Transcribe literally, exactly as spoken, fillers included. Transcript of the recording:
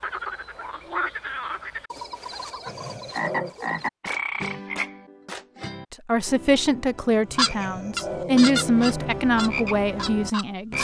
are sufficient to clear two pounds and is the most economical way of using eggs.